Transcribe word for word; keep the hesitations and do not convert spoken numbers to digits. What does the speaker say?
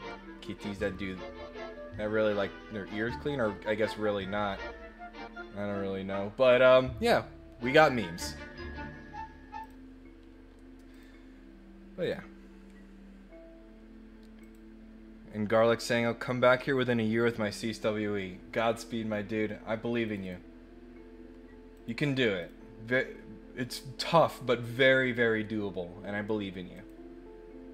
kitties that do that really like their ears clean, or I guess really not. I don't really know. But um, yeah, we got memes. But yeah. And Garlic saying, I'll come back here within a year with my C S W E. Godspeed, my dude. I believe in you. You can do it. It's tough, but very, very doable. And I believe in you.